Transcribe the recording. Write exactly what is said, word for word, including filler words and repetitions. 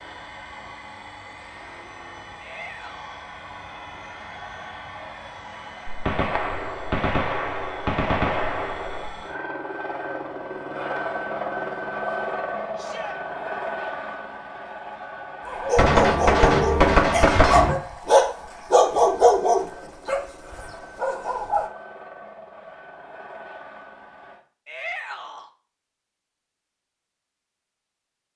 (no speech)